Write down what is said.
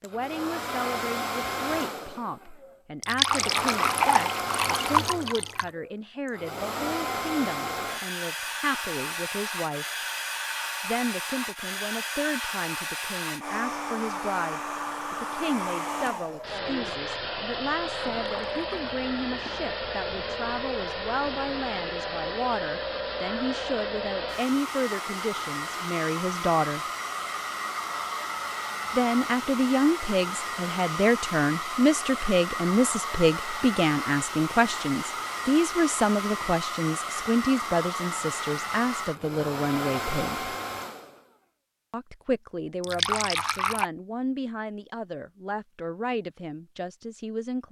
The wedding was celebrated with great pomp, and after the king's death, the simple woodcutter inherited the whole kingdom and lived happily with his wife. Then the simpleton went a third time to the king and asked for his bride, but the king made several excuses, and at last said that if he could bring him a ship that would travel as well by land as by water, then he should, without any further conditions, marry his daughter. Then, after the young pigs had had their turn, Mr. Pig and Mrs. Pig began asking questions. These were some of the questions Squinty's brothers and sisters asked of the little runaway pig. Walked quickly, they were obliged to run one behind the other, left or right of him, just as he was inclined.